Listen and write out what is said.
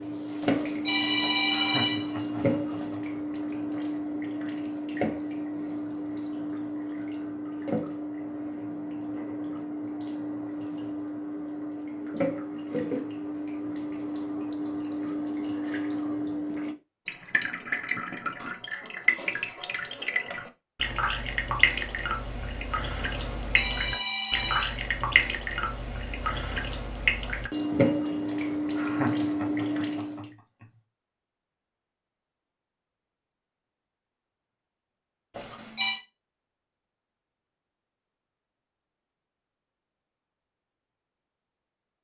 (no speech)